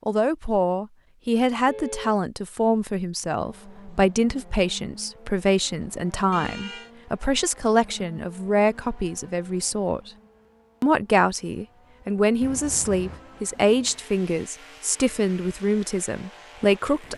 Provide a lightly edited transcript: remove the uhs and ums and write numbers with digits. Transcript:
Although poor, he had had the talent to form for himself, by dint of patience, privations, and time, a precious collection of rare copies of every sort. Somewhat gouty, and when he was asleep, his aged fingers, stiffened with rheumatism, lay crooked